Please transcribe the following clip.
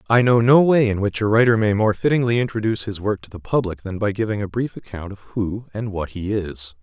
I know no way in which a writer may more fittingly introduce his work to the public than by giving a brief account of who and what he is.